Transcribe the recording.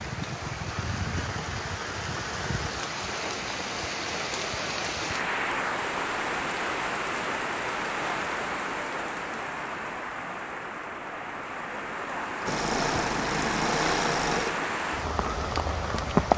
(no speech)